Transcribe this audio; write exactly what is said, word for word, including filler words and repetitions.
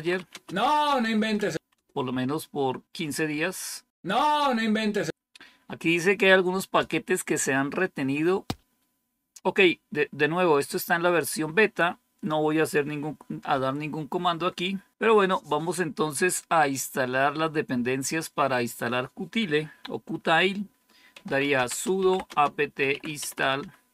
ayer. No, no inventes. Por lo menos por quince días. No, no inventes. Aquí dice que hay algunos paquetes que se han retenido. Ok, de, de nuevo, esto está en la versión beta. No voy a hacer ningún, a dar ningún comando aquí. Pero bueno, vamos entonces a instalar las dependencias para instalar Qtile o Qtile. Daría sudo apt install